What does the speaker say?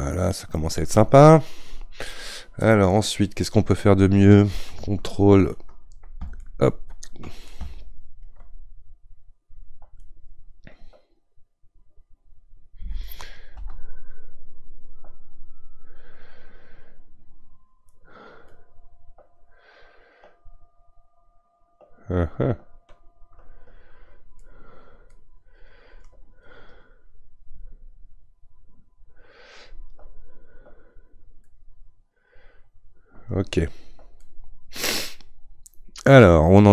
Voilà, ça commence à être sympa. Alors ensuite, qu'est-ce qu'on peut faire de mieux? Contrôle. Hop. Ok. Alors, on en